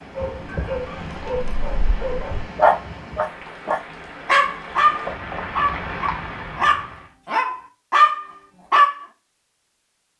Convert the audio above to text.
(no speech)